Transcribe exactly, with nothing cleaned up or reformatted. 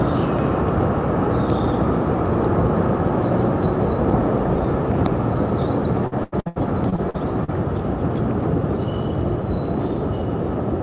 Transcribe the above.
(no speech)